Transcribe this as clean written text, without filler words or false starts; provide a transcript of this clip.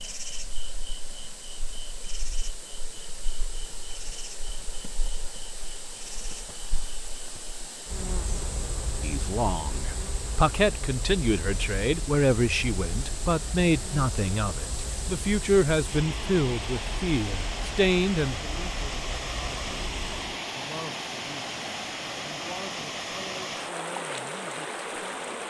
Long. Paquette continued her trade wherever she went, but made nothing of it. The future has been filled with fear, stained and...